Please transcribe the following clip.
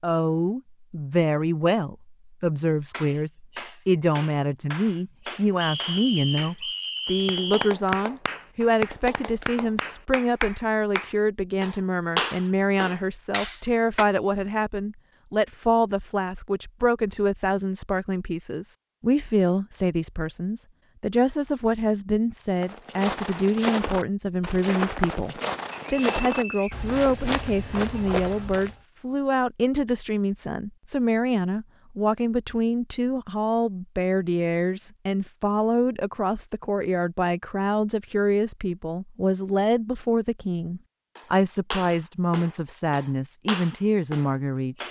"Oh, very well," observed Squares. "It don't matter to me. You asked me, you know." The lookers-on, who had expected to see him spring up entirely cured, began to murmur, and Marianna herself, terrified at what had happened, let fall the flask, which broke into 1,000 sparkling pieces. "We feel," say these persons, "the justice of what has been said as to the duty and importance of improving these people." Then the peasant girl threw open the casement, and the yellow bird flew out into the streaming sun. So Marianna, walking between two halberdiers and followed across the courtyard by crowds of curious people, was led before the king. I surprised moments of sadness, even tears, in Marguerite.